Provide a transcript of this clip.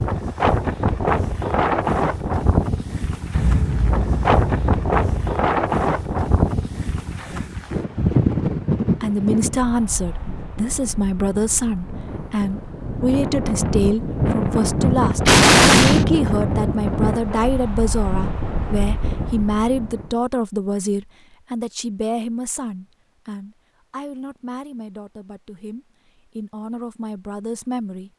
And the minister answered, "This is my brother's son," and related his tale from first to last. I lately heard that my brother died at Basora, where he married the daughter of the wazir, and that she bare him a son. And I will not marry my daughter but to him, in honor of my brother's memory.